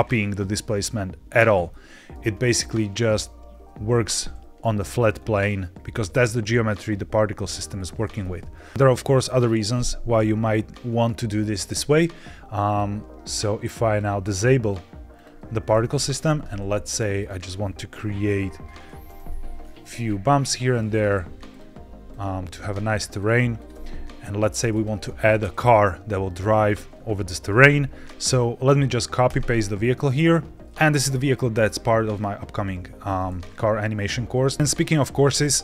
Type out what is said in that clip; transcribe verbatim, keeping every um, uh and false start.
copying the displacement at all. It basically just works on the flat plane because that's the geometry the particle system is working with. There are of course other reasons why you might want to do this this way. Um, so if I now disable the particle system and let's say I just want to create a few bumps here and there um, to have a nice terrain, and let's say we want to add a car that will drive over this terrain. So let me just copy paste the vehicle here. And this is the vehicle that's part of my upcoming um, car animation course. And speaking of courses,